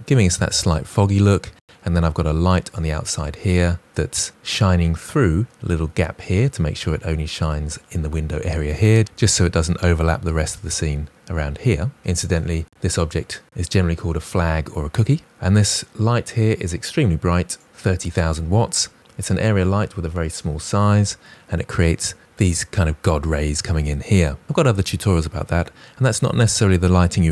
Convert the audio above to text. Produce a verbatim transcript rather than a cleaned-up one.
giving us that slight foggy look. And then I've got a light on the outside here that's shining through a little gap here to make sure it only shines in the window area here, just so it doesn't overlap the rest of the scene around here. Incidentally, this object is generally called a flag or a cookie. And this light here is extremely bright, thirty thousand watts. It's an area light with a very small size, and it creates these kind of God rays coming in here. I've got other tutorials about that, and that's not necessarily the lighting you